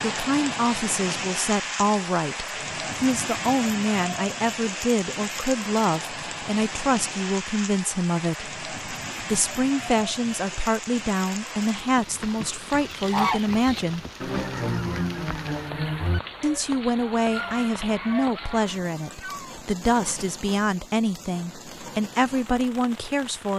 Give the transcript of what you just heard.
The time offices will set all right. He is the only man I ever did or could love, and I trust you will convince him of it. The spring fashions are partly down, and the hat's the most frightful you can imagine. Since you went away, I have had no pleasure in it. The dust is beyond anything, and everybody one cares for